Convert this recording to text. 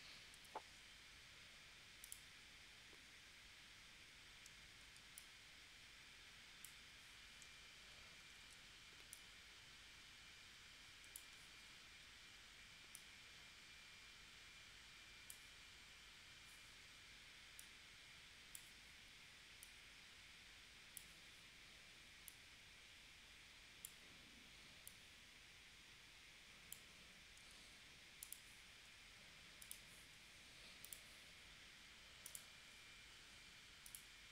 (no speech)